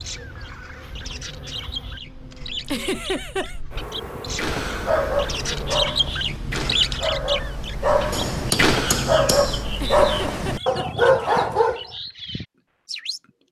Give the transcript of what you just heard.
(no speech)